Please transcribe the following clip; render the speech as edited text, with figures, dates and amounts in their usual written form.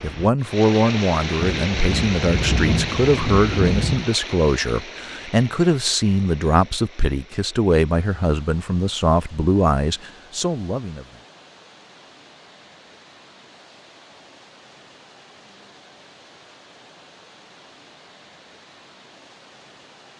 If one forlorn wanderer then pacing the dark streets could have heard her innocent disclosure, and could have seen the drops of pity kissed away by her husband from the soft blue eyes, so loving of them,